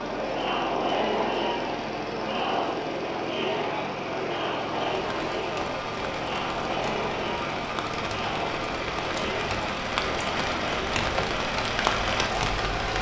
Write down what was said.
(no speech)